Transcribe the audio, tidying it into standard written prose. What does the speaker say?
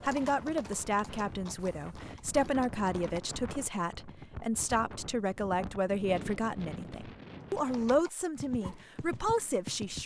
Having got rid of the staff captain's widow, Stepan Arkadyevitch took his hat and stopped to recollect whether he had forgotten anything. "You are loathsome to me, repulsive," she shrieked.